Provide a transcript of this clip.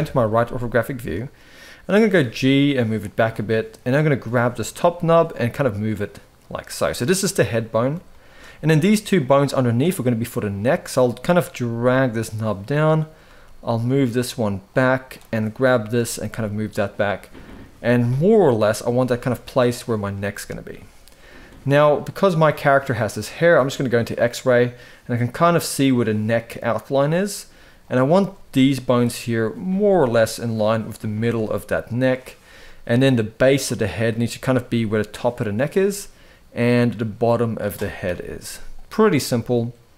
to my right orthographic view, and I'm going to go G and move it back a bit, and I'm going to grab this top nub and kind of move it like so. So this is the head bone, and then these two bones underneath are going to be for the neck, so I'll kind of drag this nub down. I'll move this one back and grab this and kind of move that back, and more or less I want that kind of place where my neck's going to be. Now, because my character has this hair, I'm just going to go into X-ray, and I can kind of see where the neck outline is. And I want these bones here more or less in line with the middle of that neck. And then the base of the head needs to kind of be where the top of the neck is and the bottom of the head is. Pretty simple.